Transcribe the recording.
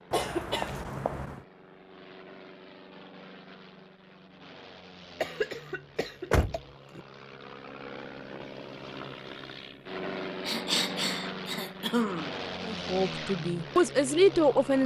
Hope to be. Was Israel to offend